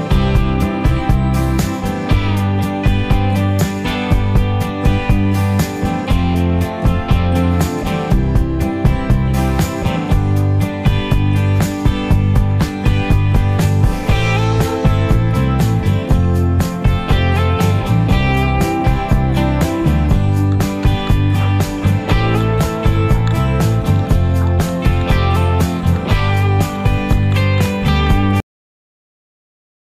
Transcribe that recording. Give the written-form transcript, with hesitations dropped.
(no speech)